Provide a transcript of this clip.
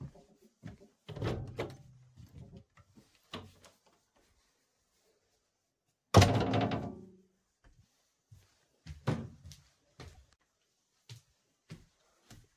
(no speech)